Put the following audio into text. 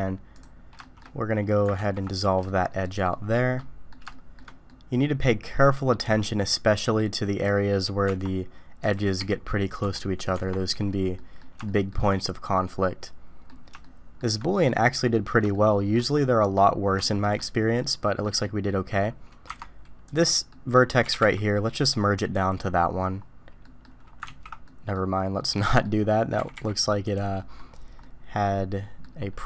And we're going to go ahead and dissolve that edge out there. You need to pay careful attention, especially to the areas where the edges get pretty close to each other. Those can be big points of conflict. This Boolean actually did pretty well. Usually they're a lot worse in my experience, but it looks like we did okay. This vertex right here, let's just merge it down to that one. Never mind, let's not do that. That looks like it had a